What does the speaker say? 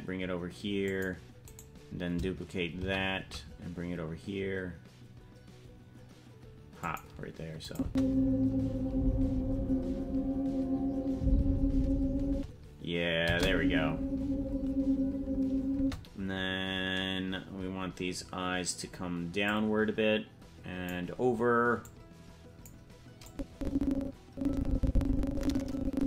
bring it over here, and then duplicate that and bring it over here. Pop right there. So yeah, there we go. And then we want these eyes to come downward a bit and over.